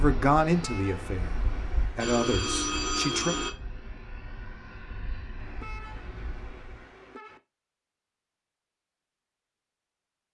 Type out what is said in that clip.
never gone into the affair. At others, she tripped.